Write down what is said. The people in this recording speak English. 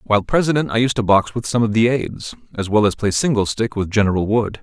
While president, I used to box with some of the aides, as well as play single stick with General Wood.